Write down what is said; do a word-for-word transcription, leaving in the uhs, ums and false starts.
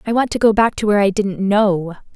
I want to go back to where I didn't know.